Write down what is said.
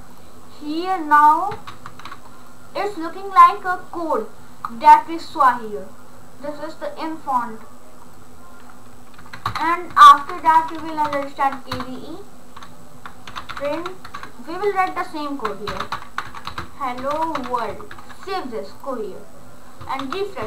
Here now it's looking like a code that we saw here. This is the in font, and after that we will understand KDE print. We will write the same code here. Hello world. Save this, go here and refresh.